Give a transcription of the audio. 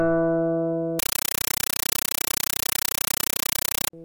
(no speech)